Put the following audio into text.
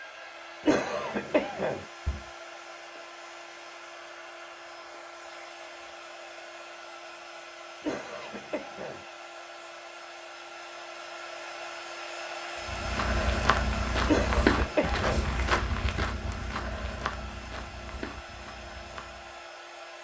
(no speech)